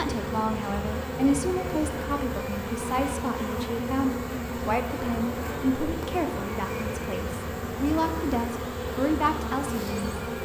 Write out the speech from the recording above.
take long, however, and he soon replaced the copybook in the precise spot in which he had found it, wiped the pen, and put it carefully back in its place, relocked the desk, hurried back to Elsie's room,